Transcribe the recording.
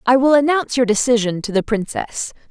I will announce your decision to the princess.